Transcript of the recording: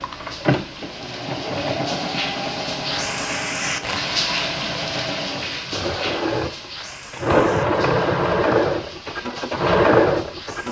(no speech)